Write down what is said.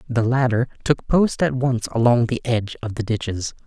The latter took post at once along the edge of the ditches.